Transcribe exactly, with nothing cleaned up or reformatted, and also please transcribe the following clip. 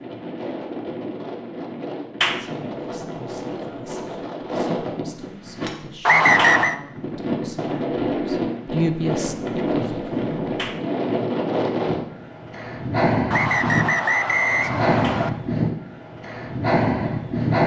Some Muslims leaders circumstance of the Shia government seem dubious and equivocal.